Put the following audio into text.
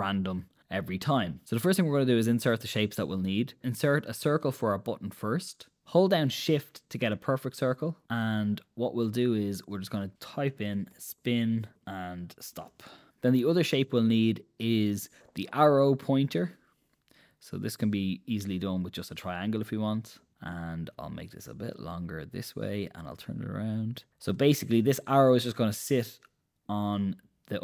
random every time. So the first thing we're going to do is insert the shapes that we'll need. Insert a circle for our button first. Hold down Shift to get a perfect circle. And what we'll do is we're just going to type in spin and stop. Then the other shape we'll need is the arrow pointer. So this can be easily done with just a triangle if we want. And I'll make this a bit longer this way and I'll turn it around. So basically this arrow is just going to sit on